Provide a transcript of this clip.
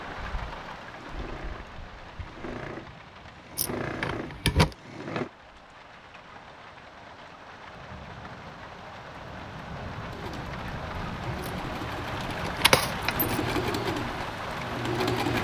(no speech)